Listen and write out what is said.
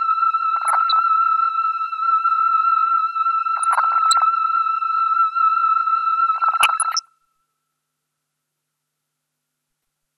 (no speech)